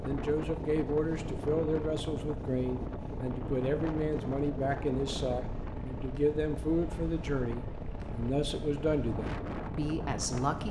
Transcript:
Then Joseph gave orders to fill their vessels with grain, and to put every man's money back in his sack, and to give them food for the journey. And thus it was done to them. Be as lucky